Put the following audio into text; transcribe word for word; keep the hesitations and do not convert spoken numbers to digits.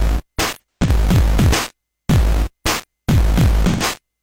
(no speech)